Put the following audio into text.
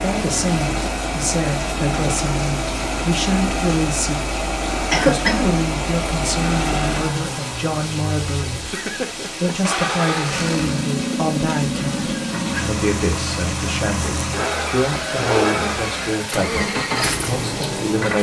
About the same, he said, aggressively. We shouldn't really see. Because clearly you're concerned with the murder of John Marbury. You're justified in killing you on that account. But the abyss and the shambles, throughout the whole industrial fabric, constantly eliminate